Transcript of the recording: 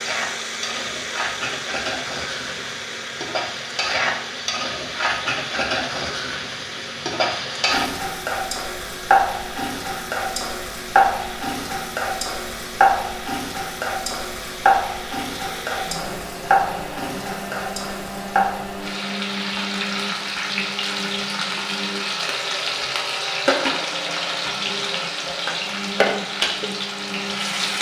(no speech)